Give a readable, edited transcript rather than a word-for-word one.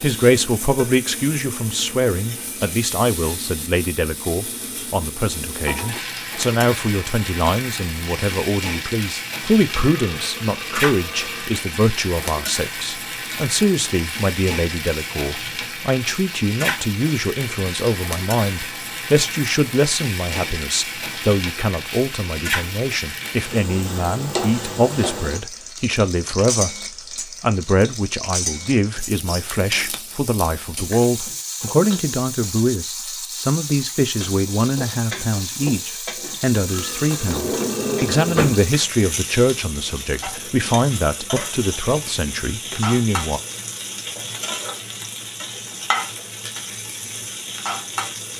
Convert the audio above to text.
"His Grace will probably excuse you from swearing, at least I will," said Lady Delacour, on the present occasion. "So now for your 20 lines, in whatever order you please. Truly prudence, not courage, is the virtue of our sex. And seriously, my dear Lady Delacour, I entreat you not to use your influence over my mind, lest you should lessen my happiness, though you cannot alter my determination. If any man eat of this bread, he shall live forever, and the bread which I will give is my flesh for the life of the world." According to Dr. Buis, some of these fishes weighed 1.5 pounds each, and others 3 pounds. Examining the history of the Church on the subject, we find that up to the 12th century, communion was